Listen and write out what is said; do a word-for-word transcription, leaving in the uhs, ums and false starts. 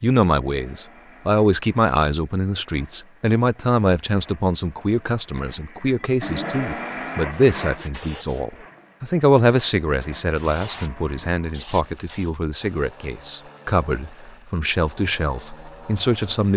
You know my ways. I always keep my eyes open in the streets, and in my time I have chanced upon some queer customers and queer cases too. But this, I think, beats all. I think I will have a cigarette, he said at last, and put his hand in his pocket to feel for the cigarette case. Cupboard, from shelf to shelf, in search of some new